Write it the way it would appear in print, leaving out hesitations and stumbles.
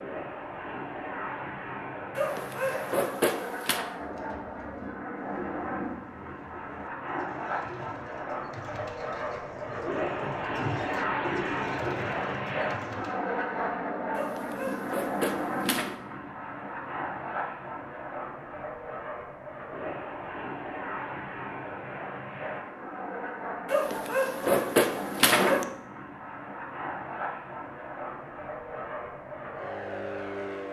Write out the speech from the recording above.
(no speech)